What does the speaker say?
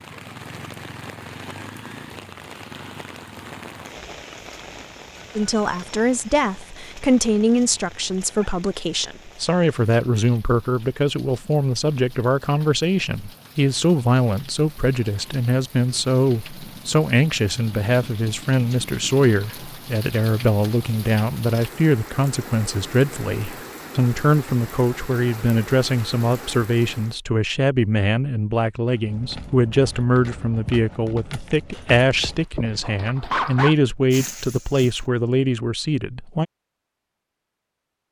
until after his death, containing instructions for publication. Sorry for that, resumed Perker, because it will form the subject of our conversation. He is so violent, so prejudiced, and has been so anxious in behalf of his friend Mr. Sawyer, added Arabella, looking down, that I fear the consequences dreadfully. And turned from the coach where he had been addressing some observations to a shabby man in black leggings who had just emerged from the vehicle with a thick ash stick in his hand and made his way to the place where the ladies were seated.